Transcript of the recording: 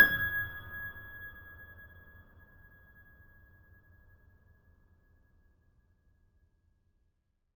(no speech)